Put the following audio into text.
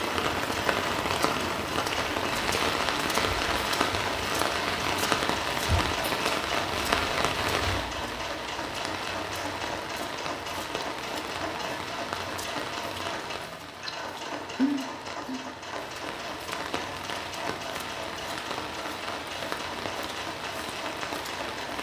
(no speech)